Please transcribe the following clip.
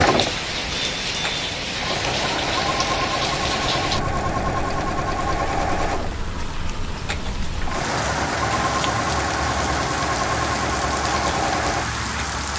(no speech)